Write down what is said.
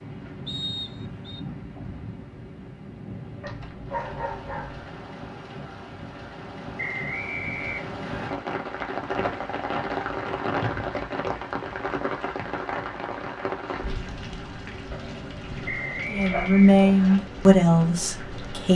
Remain. What else?